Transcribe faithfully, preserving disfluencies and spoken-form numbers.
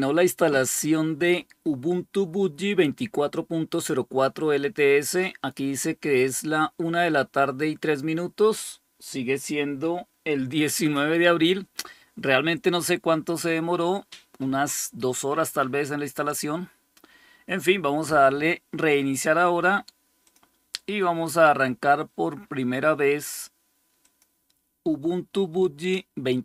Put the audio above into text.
La instalación de Ubuntu Budgie veinticuatro punto cero cuatro L T S, aquí dice que es la una de la tarde y tres minutos, sigue siendo el diecinueve de abril, realmente no sé cuánto se demoró, unas dos horas tal vez en la instalación. En fin, vamos a darle reiniciar ahora y vamos a arrancar por primera vez Ubuntu Budgie veinticuatro